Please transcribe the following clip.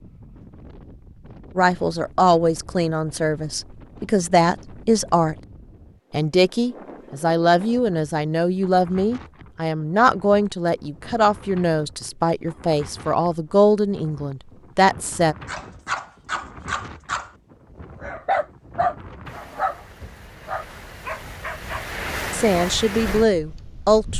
Rifles are always clean on service, because that is art. And Dickie, as I love you and as I know you love me, I am not going to let you cut off your nose to spite your face for all the gold in England. That's separate. Sand should be blue, ultra.